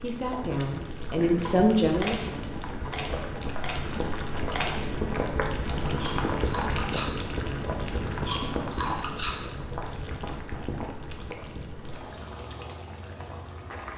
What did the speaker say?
He sat down, and in some general...